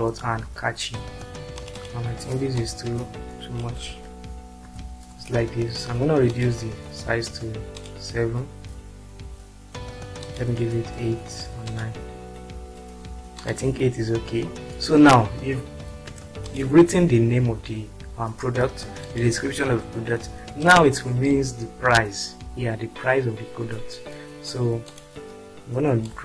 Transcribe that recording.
short and catchy. I think this is too much. It's like this. I'm gonna reduce the size to 7. Let me give it 8 or 9. I think 8 is okay. So now you've written the name of the product, the description of the product. Now it means the price. Yeah, the price of the product. So I'm gonna